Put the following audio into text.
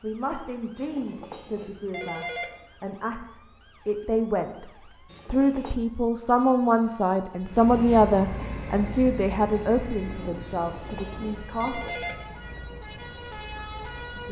"We must indeed," said the Gruagach, and at it they went. Through the people, some on one side and some on the other, and soon they had an opening for themselves to the king's castle.